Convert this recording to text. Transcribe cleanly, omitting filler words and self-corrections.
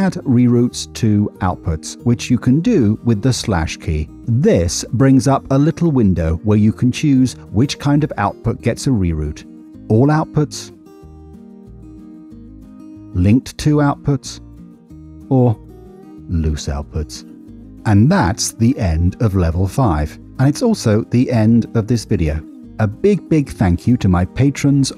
add reroutes to outputs, which you can do with the / key. This brings up a little window where you can choose which kind of output gets a reroute. All outputs, linked to outputs, or loose outputs. And that's the end of level 5. And it's also the end of this video. A big thank you to my patrons